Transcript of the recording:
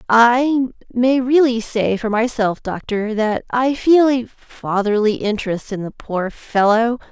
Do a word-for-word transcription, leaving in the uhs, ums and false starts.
I may really say for myself, doctor, that I feel a fatherly interest in the poor fellow.